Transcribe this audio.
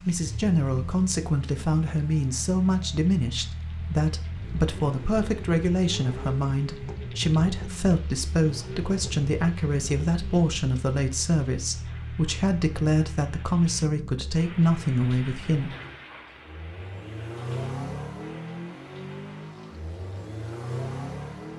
Mrs. General consequently found her means so much diminished that, but for the perfect regulation of her mind, she might have felt disposed to question the accuracy of that portion of the late service which had declared that the commissary could take nothing away with him.